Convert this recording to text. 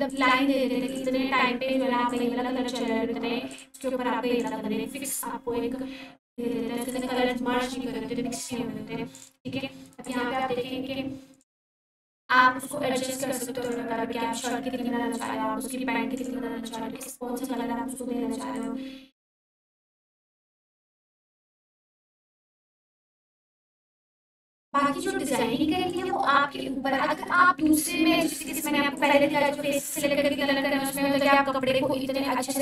Line दे देते हैं इतने टाइम पे जो है आपका ये वाला कलर चल रहा है, इतने इसके ऊपर आपका ये वाला कलर फिक्स आपको एक दे देते हैं, कितने कलर मर्ज नहीं करते, मिक्स नहीं होते हैं, ठीक है। अब यहाँ पे आप देखेंगे कि आप उसको एडजस्ट कर सकते हो कि आप शर्ट कितनी बनाना चाह रहे हो, आप उसकी पैंट कितनी बनाना चाह रहे हो, कौन सा कलर आप उसको देना चाह रहे हो। बाकी जो डिजाइनिंग करेंगे है वो आपके ऊपर, अगर आप दूसरे में जैसे मैंने आपको पहले दिखाया जो फेस से लेकर कलर करें उसमें मतलब कि आप कपड़े को इतने अच्छे से